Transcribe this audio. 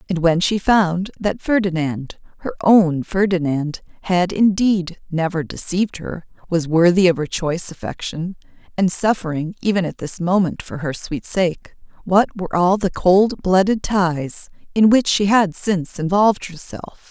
And when she found that Ferdinand, her own Ferdinand, had indeed never deceived her, was worthy of her choice affection, and suffering even at this moment for her sweet sake, what were all the cold-blooded ties in which she had since involved herself?